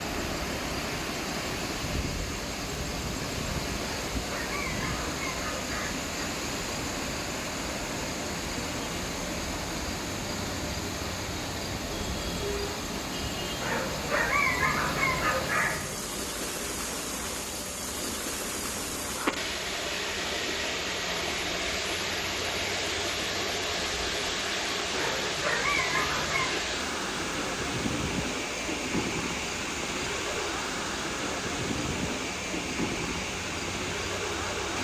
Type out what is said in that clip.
(no speech)